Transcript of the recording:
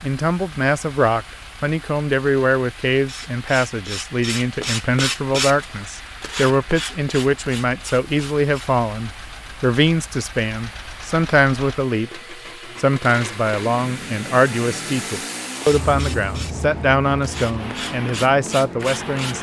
Entumbled mass of rock, honeycombed everywhere with caves and passages leading into impenetrable darkness. There were pits into which we might so easily have fallen, ravines to span, sometimes with a leap, sometimes by a long and arduous detour. He rode upon the ground, sat down on a stone, and his eye sought the westering